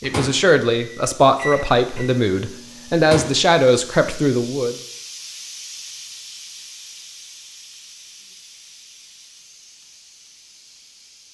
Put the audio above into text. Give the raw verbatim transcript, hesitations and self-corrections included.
It was assuredly a spot for a pipe and a mood, and as the shadows crept through the wood,